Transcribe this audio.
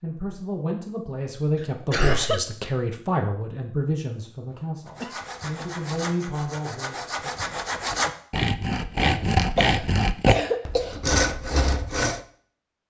And Percival went to the place where they kept the horses that carried firewood and provisions from the castle. And he took a very powerful horse.